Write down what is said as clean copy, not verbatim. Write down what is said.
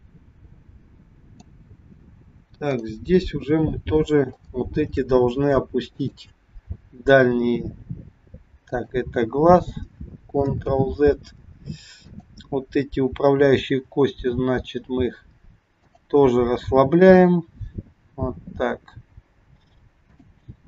Так, здесь уже мы тоже вот эти должны опустить дальние. Так, это глаз, Ctrl-Z. Вот эти управляющие кости, значит, мы их тоже расслабляем. Вот так.